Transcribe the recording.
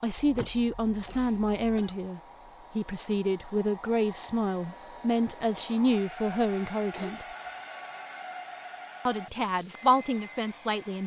"I see that you understand my errand here," he proceeded with a grave smile, meant as she knew for her encouragement. Shouted Tad, vaulting the fence lightly and